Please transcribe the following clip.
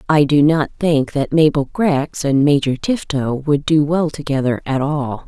I do not think that Mabel Grex and Major Tifto would do well together at all.